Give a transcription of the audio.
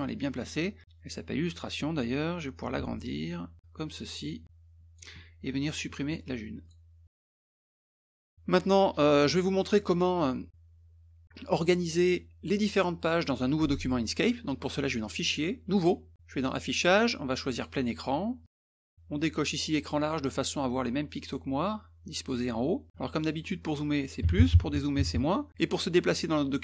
Elle est bien placée, elle s'appelle illustration d'ailleurs, je vais pouvoir l'agrandir comme ceci, et venir supprimer la june. Maintenant, je vais vous montrer comment organiser les différentes pages dans un nouveau document Inkscape. Donc pour cela, je vais dans Fichier, Nouveau, je vais dans Affichage, on va choisir plein écran, on décoche ici écran large de façon à avoir les mêmes pixels que moi, disposés en haut. Alors comme d'habitude, pour zoomer c'est plus, pour dézoomer c'est moins, et pour se déplacer dans notre document,